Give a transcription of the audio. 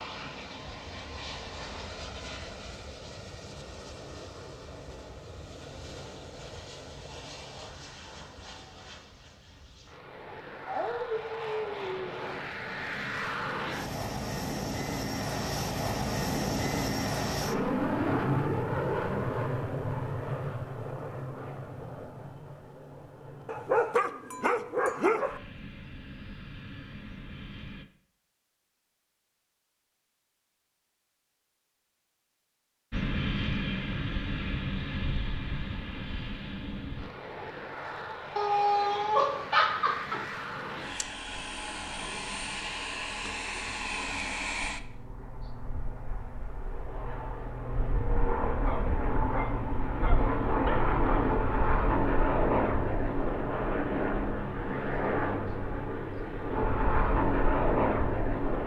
(no speech)